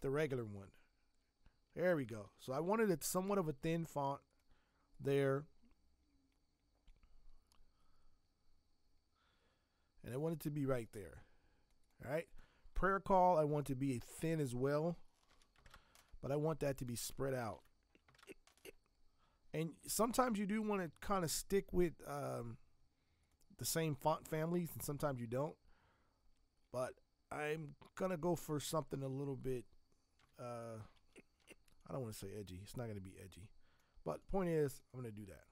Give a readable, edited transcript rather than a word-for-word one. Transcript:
the regular one. There we go. So I wanted it somewhat of a thin font there. And I want it to be right there. All right. Prayer call, I want to be thin as well. But I want that to be spread out. And sometimes you do want to kind of stick with the same font families, and sometimes you don't. But I'm going to go for something a little bit, I don't want to say edgy. It's not going to be edgy. But point is, I'm going to do that.